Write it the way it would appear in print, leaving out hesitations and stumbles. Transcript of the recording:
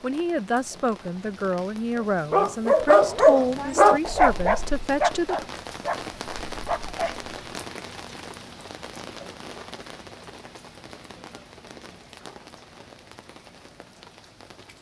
When he had thus spoken, the girl and he arose, and the prince told his 3 servants to fetch to the...